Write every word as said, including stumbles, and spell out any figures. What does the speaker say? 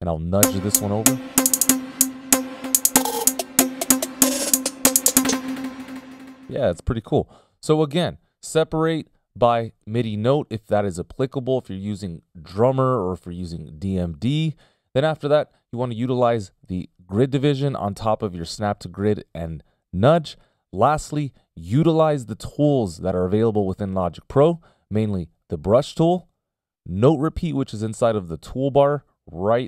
And I'll nudge this one over. Yeah, it's pretty cool. So again, separate by MIDI note if that is applicable. If you're using Drummer or if you're using D M D, then after that, you want to utilize the grid division on top of your snap to grid and nudge. Lastly, utilize the tools that are available within Logic Pro, mainly the brush tool, note repeat, which is inside of the toolbar right